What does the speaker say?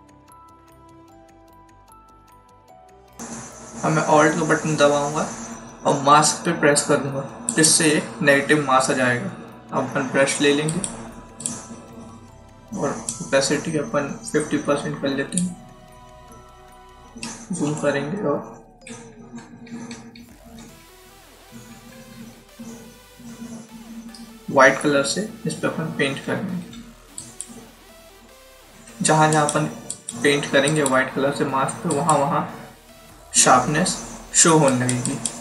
अब मैं ऑल्ट का बटन दबाऊंगा और मास्क पे प्रेस कर दूंगा, जिससे एक नेगेटिव मास्क आ जाएगा। अब अपन ब्रश ले लेंगे और ओपेसिटी अपन 50% कर लेते हैं, जूम करेंगे और वाइट कलर से इस पर अपन पेंट करेंगे। जहाँ जहाँ अपन पेंट करेंगे वाइट कलर से मास्क पे, वहाँ वहाँ शार्पनेस शो होने लगेगी।